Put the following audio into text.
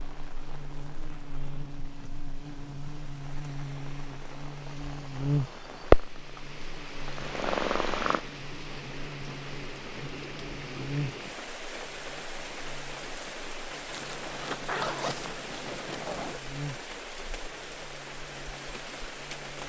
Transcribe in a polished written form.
(no speech)